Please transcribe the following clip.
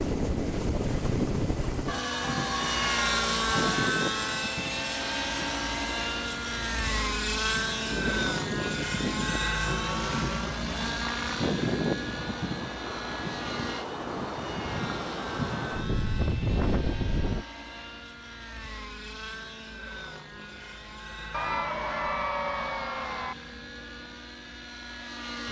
(no speech)